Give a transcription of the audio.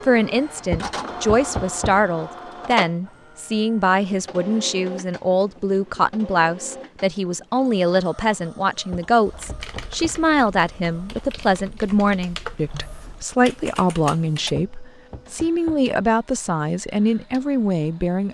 For an instant, Joyce was startled. Then, seeing by his wooden shoes and old blue cotton blouse that he was only a little peasant watching the goats, she smiled at him with a pleasant good morning. Slightly oblong in shape, seemingly about the size and in every way bearing